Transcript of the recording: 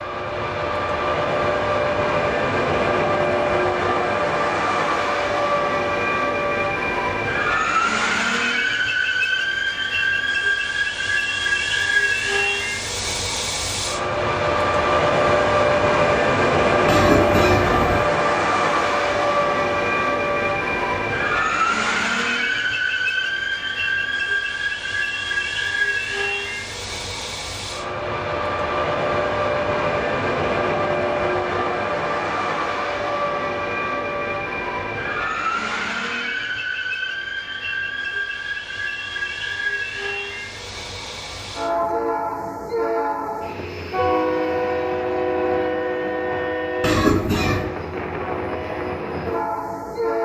(no speech)